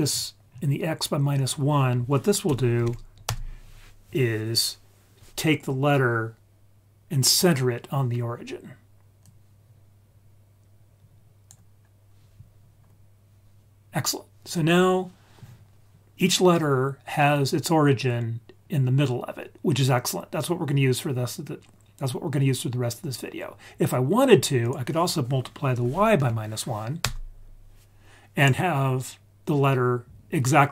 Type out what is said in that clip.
this in the x by -1, what this will do is take the letter and center it on the origin. Excellent. So now each letter has its origin in the middle of it, which is excellent. That's what we're going to use for this. That's what we're going to use for the rest of this video. If I wanted to, I could also multiply the y by -1 and have the letter exactly